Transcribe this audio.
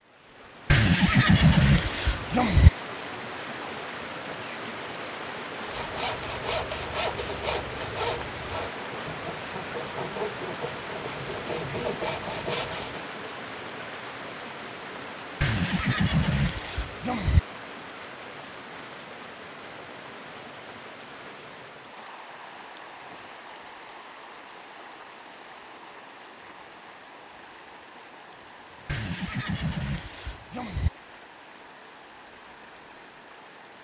Yum.